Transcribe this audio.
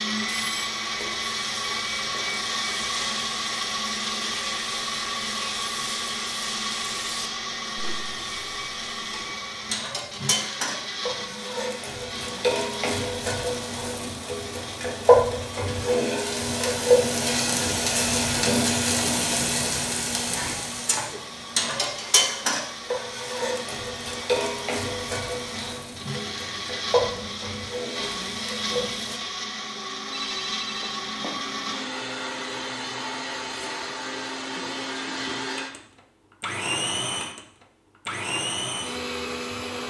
(no speech)